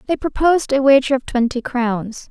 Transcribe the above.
They proposed a wager of 20 crowns.